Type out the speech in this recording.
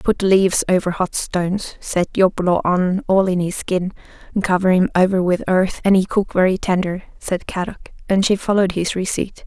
Put leaves over hot stones, set Jopolo on all in his skin, and cover him over with earth, and he cook very tender, said Kadok, and she followed his receipt.